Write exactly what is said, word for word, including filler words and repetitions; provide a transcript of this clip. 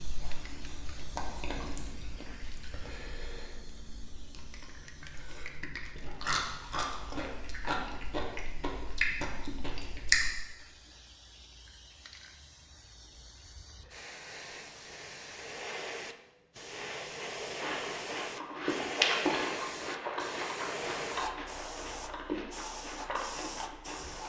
(no speech)